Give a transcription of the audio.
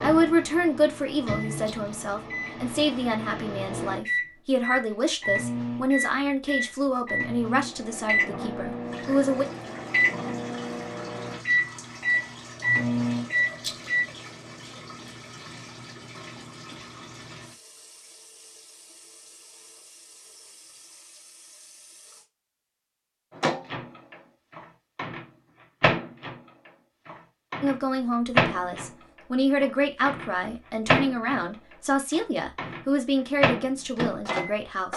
I would return good for evil, he said to himself, and save the unhappy man's life. He had hardly wished this when his iron cage flew open and he rushed to the side of the keeper, who was of going home to the palace, when he heard a great outcry and, turning around, saw Celia, who was being carried against her will into the great house.